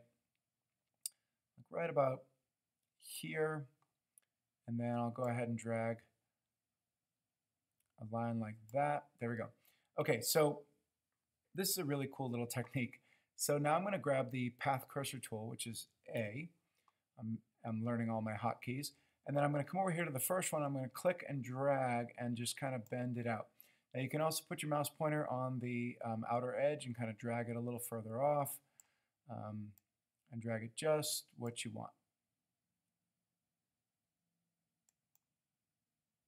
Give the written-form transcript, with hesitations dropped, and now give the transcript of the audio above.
like right about here, and then I'll go ahead and drag a line like that. There we go. Okay, so this is a really cool little technique. So now I'm going to grab the Path Cursor tool, which is A. I'm learning all my hotkeys. And then I'm going to come over here to the first one. I'm going to click and drag and just kind of bend it out. Now you can also put your mouse pointer on the outer edge and kind of drag it a little further off and drag it just what you want.